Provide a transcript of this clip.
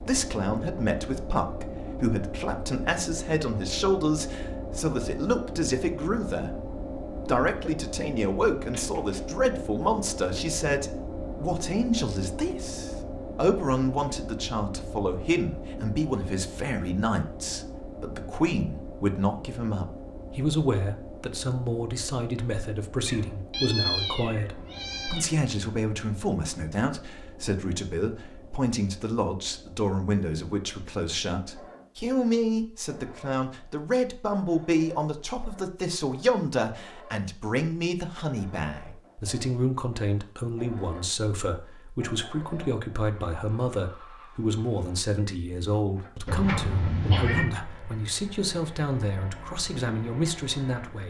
This clown had met with Puck, who had clapped an ass's head on his shoulders so that it looked as if it grew there. Directly Titania awoke and saw this dreadful monster, she said, "What angel is this?" Oberon wanted the child to follow him and be one of his fairy knights, but the Queen would not give him up. He was aware that some more decided method of proceeding was now required. "Concierges will be able to inform us, no doubt," said Rouletabille, pointing to the lodge, the door and windows of which were closed shut. "Cue me," said the clown, "the red bumblebee on the top of the thistle yonder, and bring me the honey bag." The sitting room contained only one sofa, which was frequently occupied by her mother, who was more than 70 years old. "But come to, I wonder, when you sit yourself down there and cross-examine your mistress in that way,